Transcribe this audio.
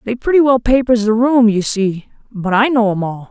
They pretty well papers the room, you see, but I know 'em all.